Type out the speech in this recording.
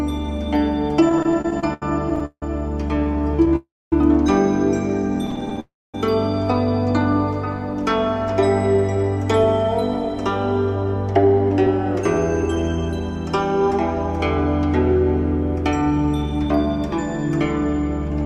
(no speech)